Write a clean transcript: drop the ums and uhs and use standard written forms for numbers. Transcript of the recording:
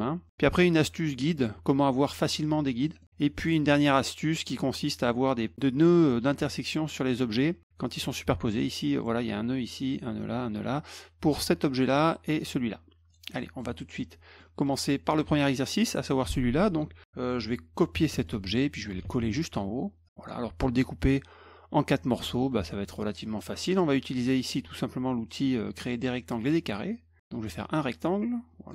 Puis après une astuce guide, comment avoir facilement des guides. Et puis une dernière astuce qui consiste à avoir des nœuds d'intersection sur les objets quand ils sont superposés. Ici, voilà, il y a un nœud ici, un nœud là, pour cet objet-là et celui-là. Allez, on va tout de suite commencer par le premier exercice, à savoir celui-là. Donc je vais copier cet objet, puis je vais le coller juste en haut. Voilà, alors pour le découper en 4 morceaux, ça va être relativement facile. On va utiliser ici tout simplement l'outil créer des rectangles et des carrés. Donc je vais faire un rectangle,